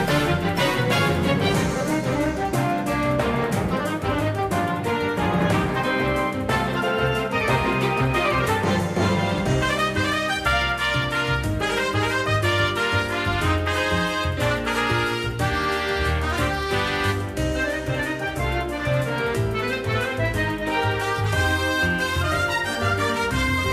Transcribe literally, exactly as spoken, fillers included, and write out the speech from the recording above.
(no speech)